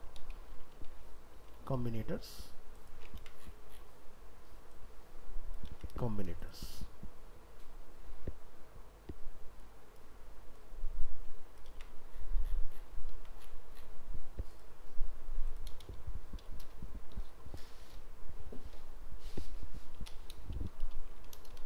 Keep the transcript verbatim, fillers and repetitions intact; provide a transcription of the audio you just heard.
combinators combinators